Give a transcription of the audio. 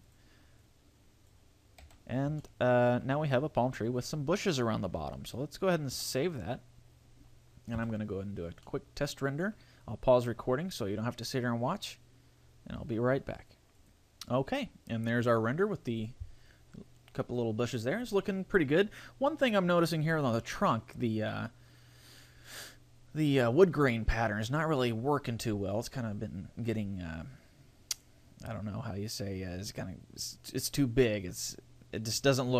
And now we have a palm tree with some bushes around the bottom. So let's go ahead and save that. And I'm going to go ahead and do a quick test render. I'll pause recording so you don't have to sit here and watch. And I'll be right back. Okay, and there's our render with the couple little bushes there. It's looking pretty good. One thing I'm noticing here on the trunk, the wood grain pattern is not really working too well. It's kind of been getting, I don't know how you say, it's too big. It just doesn't look